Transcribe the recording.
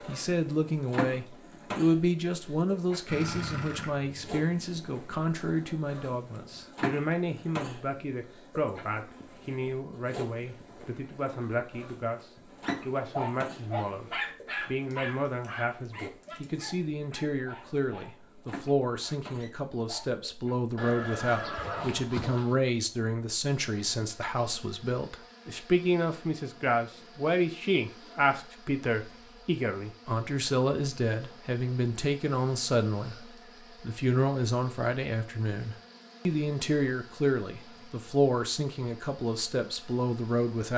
he said, looking away. "It would be just one of those cases in which my experiences go contrary to my dogmas." We reminded him of Blackie the Crow, but he knew right away that it wasn't Blackie because he was so much smaller, being not more than half as big. He could see the interior clearly, the floor sinking a couple of steps below the road without, which had become raised during the centuries since the house was built. "Speaking of Mrs. Grouse, where is she?" asked Peter eagerly. "Aunt Drusilla is dead, having been taken almost suddenly. The funeral is on Friday afternoon." The interior clearly, the floor sinking a couple of steps below the road without.